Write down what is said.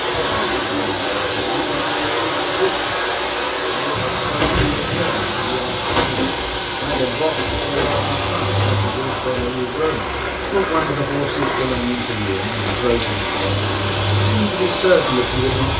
Not one of the horses going to need to be in, and broken. Seems to be certain that he will not